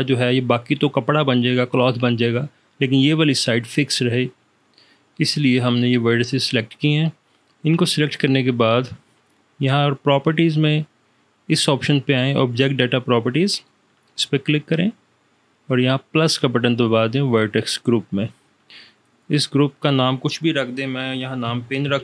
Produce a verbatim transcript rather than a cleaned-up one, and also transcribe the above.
जो है ये बाकी तो कपड़ा बन जाएगा, क्लॉथ बन जाएगा, लेकिन ये वाली साइड फिक्स रहे, इसलिए हमने ये वर्टिसेस सिलेक्ट किए हैं। इनको सिलेक्ट करने के बाद यहाँ प्रॉपर्टीज़ में इस ऑप्शन पे आएँ, ऑब्जेक्ट डाटा प्रॉपर्टीज़, इस पर क्लिक करें और यहाँ प्लस का बटन दबा दें वर्टेक्स ग्रुप में। इस ग्रुप का नाम कुछ भी रख दें, मैं यहाँ नाम पिन रख